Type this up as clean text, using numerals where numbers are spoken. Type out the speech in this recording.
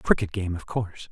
Cricket game, of course.